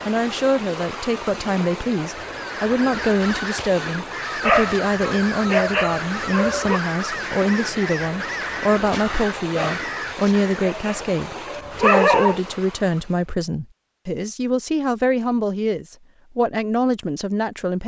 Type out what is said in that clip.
and I assured her that, take what time they pleased, I would not go in to disturb them, but would be either in or near the garden, in this summer house, or in the cedar one, or about my poultry yard, or near the great cascade, till I was ordered to return to my prison. You will see how very humble he is, what acknowledgments of natural